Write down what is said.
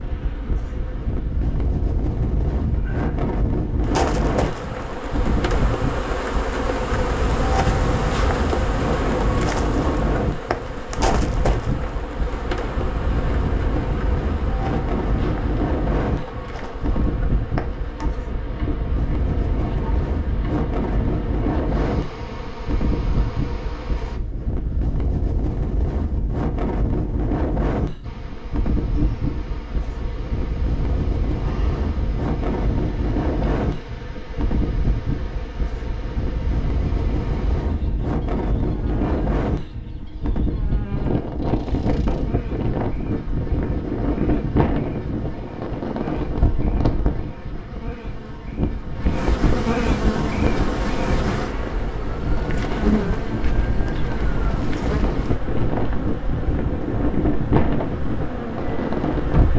(no speech)